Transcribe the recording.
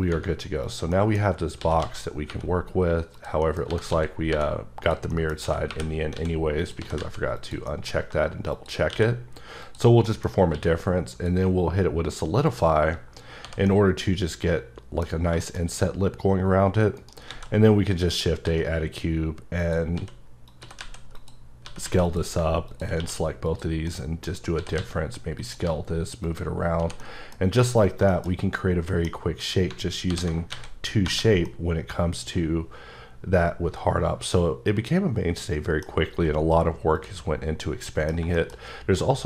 we are good to go. So now we have this box that we can work with. However, it looks like we got the mirrored side in the end anyways, because I forgot to uncheck that and double check it. So we'll just perform a difference, and then we'll hit it with a solidify in order to just get like a nice inset lip going around it. And then we can just shift A, add a cube, and scale this up and select both of these and just do a difference, maybe scale this, move it around, and just like that we can create a very quick shape just using 2Shape when it comes to that with HardOps. So it became a mainstay very quickly, and a lot of work has went into expanding it. There's also